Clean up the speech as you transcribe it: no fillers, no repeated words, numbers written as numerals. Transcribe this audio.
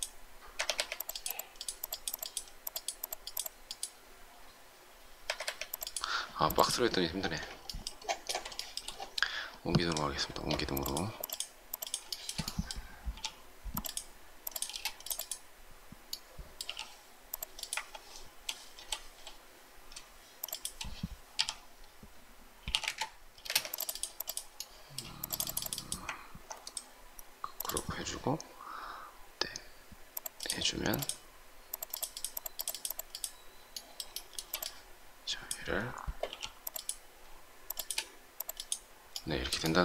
아, 박스로 했더니 힘드네. 옹기둥으로 하겠습니다. 옹기둥으로. 그렇게 해주고, 네, 해주면, 자, 얘를, 네, 이렇게 된다는